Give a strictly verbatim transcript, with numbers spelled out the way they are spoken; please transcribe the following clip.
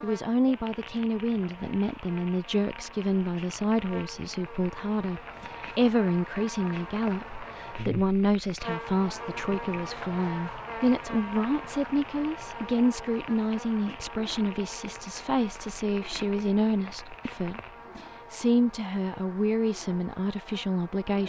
It was only by the keener wind that met them and the jerks given by the side horses who pulled harder, ever increasing their gallop, that one noticed how fast the troika was flying. "Then it's all right," said Nicholas, again scrutinising the expression of his sister's face to see if she was in earnest. Comfort seemed to her a wearisome and artificial obligation.